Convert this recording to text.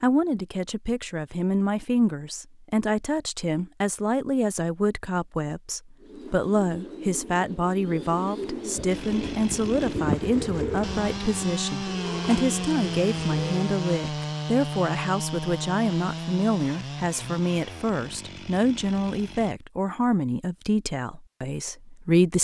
I wanted to catch a picture of him in my fingers, and I touched him as lightly as I would cobwebs. But lo, his fat body revolved, stiffened, and solidified into an upright position, and his tongue gave my hand a lick. Therefore, a house with which I am not familiar has for me at first no general effect or harmony of detail. Read the